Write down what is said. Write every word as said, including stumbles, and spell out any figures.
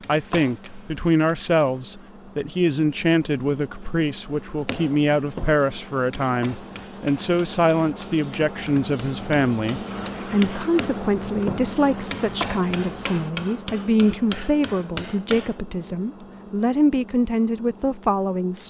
I think, between ourselves, that he is enchanted with a caprice which will keep me out of Paris for a time, and so silence the objections of his family, and consequently dislikes such kind of similes as being too favorable to Jacobitism. Let him be contented with the following story.